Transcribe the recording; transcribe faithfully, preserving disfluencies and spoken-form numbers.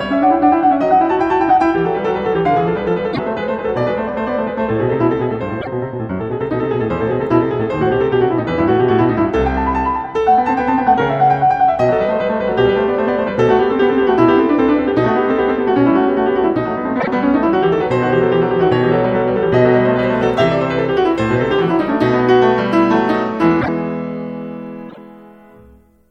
(no speech)